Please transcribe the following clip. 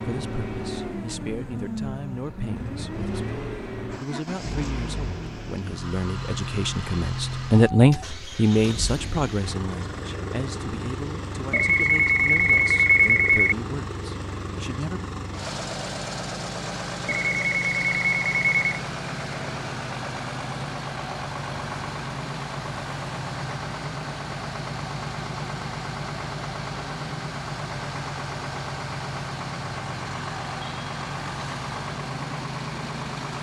For this purpose, he spared neither time nor pains with his book. He was about 3 years old when his learned education commenced, and at length he made such progress in language as to be able to articulate no less than 30 words. He should never